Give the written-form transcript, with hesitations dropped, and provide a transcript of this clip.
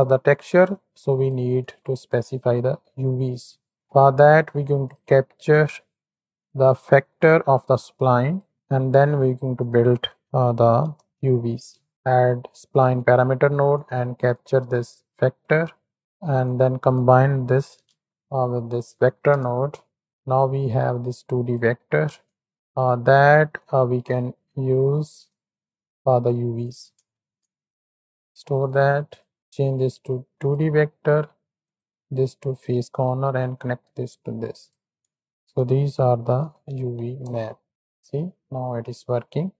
For the texture, so we need to specify the UVs. For that, we're going to capture the factor of the spline, and then we're going to build the UVs. Add spline parameter node and capture this factor, and then combine this with this vector node. Now we have this 2D vector that we can use for the UVs. Store that, change this to 2D vector, this to face corner, and connect this to this. So these are the UV map. See, now it is working.